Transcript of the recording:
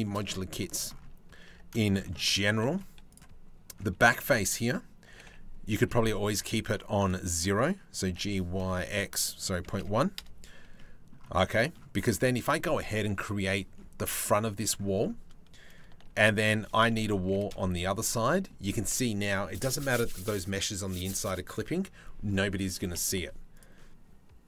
modular kits in general. The back face here, you could probably always keep it on 0, so GYX, 0.1. Okay, because then if I go ahead and create the front of this wall, and then I need a wall on the other side, you can see now, it doesn't matter that those meshes on the inside are clipping, nobody's going to see it.